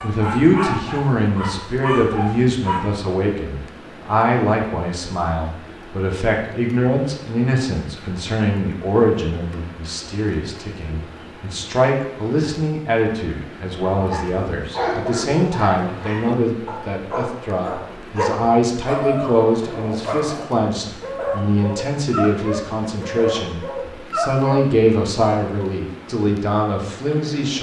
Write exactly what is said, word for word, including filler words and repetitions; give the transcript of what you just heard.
With a view to humoring the spirit of amusement thus awakened, I likewise smile, but affect ignorance and innocence concerning the origin of the mysterious ticking, and strike a listening attitude as well as the others. At the same time, they noted that Ethra, his eyes tightly closed and his fist clenched in the intensity of his concentration, suddenly gave a sigh of relief till he donned a flimsy